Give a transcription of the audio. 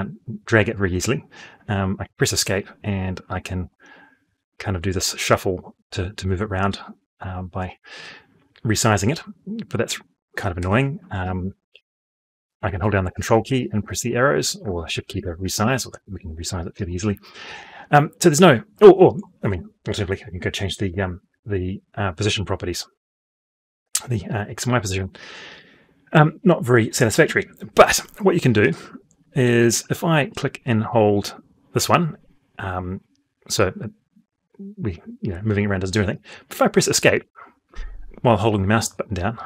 drag it very easily. I can press escape and I can kind of do this shuffle to move it around by resizing it, but that's kind of annoying. I can hold down the control key and press the arrows, or shift key to resize, or we can resize it fairly easily. So there's no, alternatively, I can go change the position properties, the X and Y position. Not very satisfactory, but what you can do is if I click and hold this one, so moving around doesn't do anything. If I press escape while holding the mouse button down,